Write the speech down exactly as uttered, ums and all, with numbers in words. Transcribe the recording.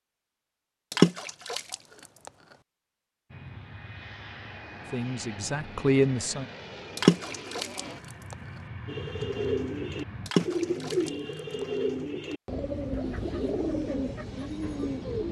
Things exactly in the sun.